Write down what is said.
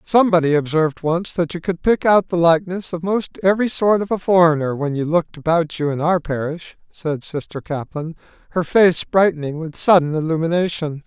Somebody observed once that you could pick out the likeness of most every sort of a foreigner when you looked about you in our parish, said Sister Kaplan, her face brightening with sudden illumination.